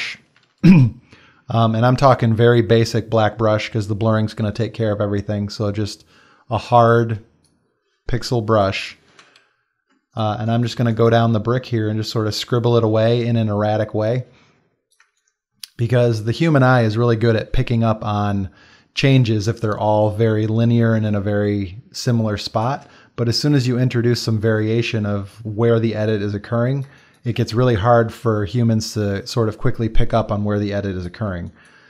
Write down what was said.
And I'm talking very basic black brush because the blurring's going to take care of everything. So just a hard pixel brush. And I'm just going to go down the brick here and just sort of scribble it away in an erratic way. Because the human eye is really good at picking up on changes if they're all very linear and in a very similar spot. But as soon as you introduce some variation of where the edit is occurring, it gets really hard for humans to sort of quickly pick up on where the edit is occurring.